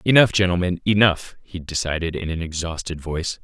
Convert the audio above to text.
"Enough, gentlemen, enough," he decided in an exhausted voice.